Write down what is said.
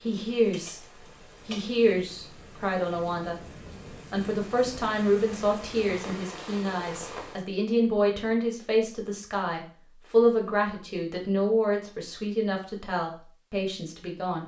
He hears! He hears!" cried Onawandah, and for the first time Reuben saw tears in his keen eyes as the Indian boy turned his face to the sky, full of a gratitude that no words were sweet enough to tell. Patience to be gone.